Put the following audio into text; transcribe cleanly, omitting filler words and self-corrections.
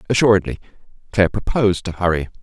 Assuredly, Claire proposed to hurry.